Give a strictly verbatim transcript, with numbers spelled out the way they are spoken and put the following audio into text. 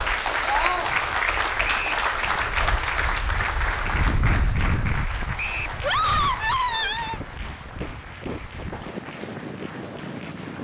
(no speech)